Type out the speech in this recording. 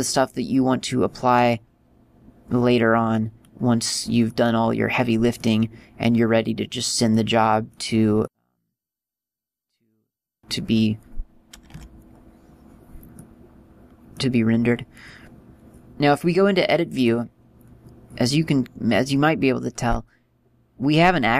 the stuff that you want to apply later on once you've done all your heavy lifting and you're ready to just send the job to be rendered. Now if we go into edit view, as you might be able to tell, we have an